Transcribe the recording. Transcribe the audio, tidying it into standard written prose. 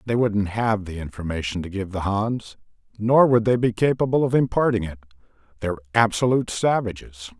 They wouldn't have the information to give the Hans, nor would they be capable of imparting it. They're absolute savages.